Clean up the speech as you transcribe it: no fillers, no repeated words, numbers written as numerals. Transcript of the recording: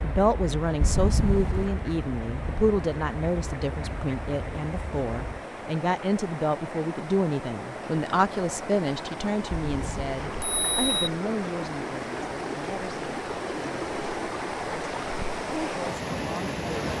The belt was running so smoothly and evenly, the poodle did not notice the difference between it and the floor, and got into the belt before we could do anything. When the oculus finished, he turned to me and said, "I have been many years in the business, but I've never seen a long